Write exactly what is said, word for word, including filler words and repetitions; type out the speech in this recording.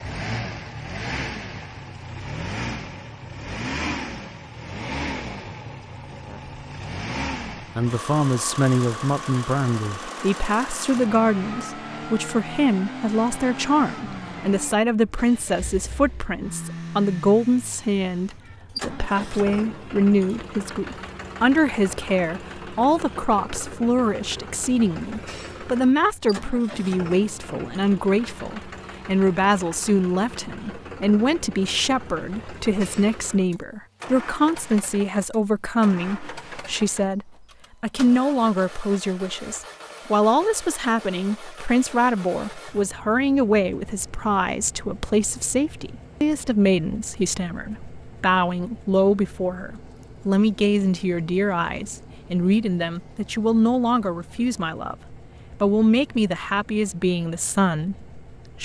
and the farmers smelling of mutton brandy. They passed through the gardens, which for him had lost their charm, and the sight of the princess's footprints on the golden sand of the pathway renewed his grief. Under his care, all the crops flourished exceedingly, but the master proved to be wasteful and ungrateful, and Rubezahl soon left him and went to be shepherd to his next neighbor. "Your constancy has overcome me," she said. "I can no longer oppose your wishes." While all this was happening, Prince Ratibor was hurrying away with his prize to a place of safety. "Prettiest of maidens," he stammered, bowing low before her, "let me gaze into your dear eyes and read in them that you will no longer refuse my love, but will make me the happiest being the sun